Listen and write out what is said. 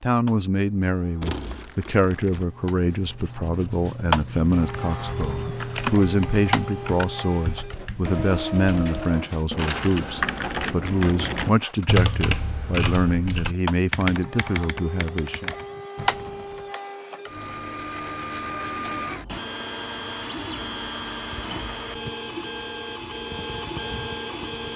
town was made merry with the character of a courageous but prodigal and effeminate coxcomb, who was impatient to cross swords with the best men in the French household troops, but who is much dejected by learning that he may find it difficult to have his share.